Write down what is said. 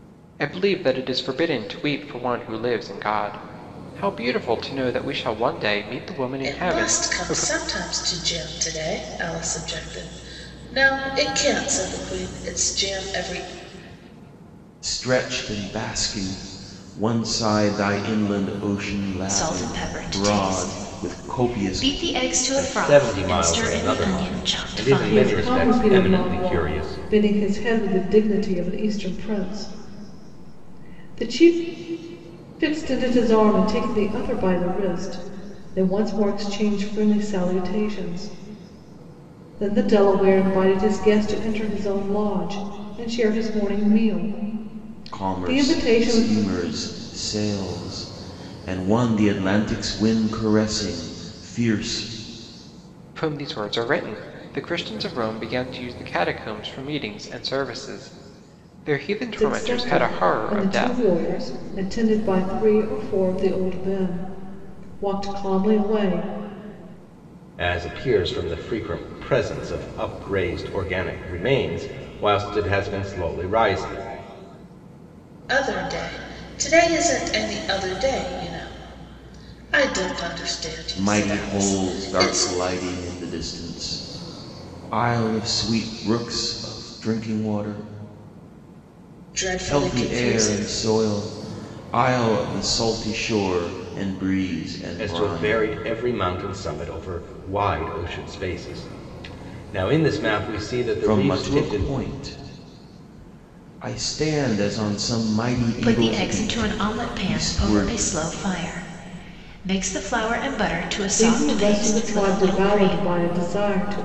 I believe that it is forbidden to weep for one who lives in God. How beautiful to know that we shall one day meet the woman in heaven. It must come sometimes to jam today, Alice objected. No, it can't, said the Queen. It's jam every... Stretched and basking, one side thy inland ocean lapping, salt and pepper to broad, taste. With copious... Beat the eggs to a froth, 70 miles and stir in the onion chopped fine. And even many respects eminently curious. Bending his head with the dignity of an Eastern prince. The chief extended his arm and taking the other by the wrist, they once more exchanged friendly salutations. Then the Delaware invited his guest to enter his own lodge and share his morning meal. Commerce, the invitation steamers, sails, and one the Atlantic's wind caressing, fierce. Whom these words are written, the Christians of Rome began to use the catacombs for meetings and services. Their heathen tormentors had a horror of death. The two warriors, attended by 3 or 4 of the old men, walked calmly away. As appears from the frequent presence of upraised organic remains, whilst it has been slowly rising. Other day. Today isn't any other day, you know. I don't understand you. Mighty holes dark gliding in the distance. Isle of sweet brooks of drinking water. Dreadfully healthy air and soil, isle of the salty shore and breeze and as to have buried every mountain summit over wide ocean spaces. Now in this map we see that the reefs tinted point. I stand as on some mighty put the eggs into an omelet pan over a slow fire. Mix the flour and butter to a soft paste with lovely cream. By a desire to